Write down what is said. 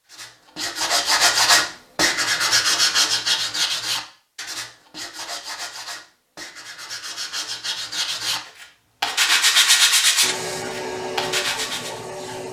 (no speech)